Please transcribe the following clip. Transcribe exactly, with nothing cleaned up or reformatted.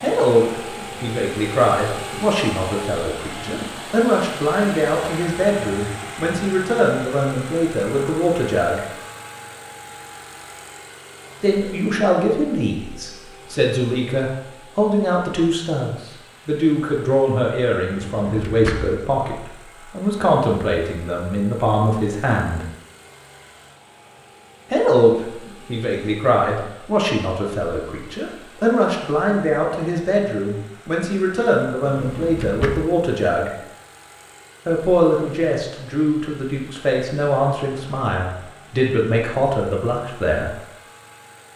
Help! He vaguely cried. Was she not a fellow creature? And rushed blindly out to his bedroom, whence he returned a moment later with the water jug. Then you shall give him these, said Zuleika, holding out the two studs. The Duke had drawn her earrings from his waistcoat pocket, and was contemplating them in the palm of his hand. Help! He vaguely cried. Was she not a fellow creature? And rushed blindly out to his bedroom, whence he returned a moment later with the water jug. Her poor little jest drew to the Duke's face no answering smile, did but make hotter the blush there.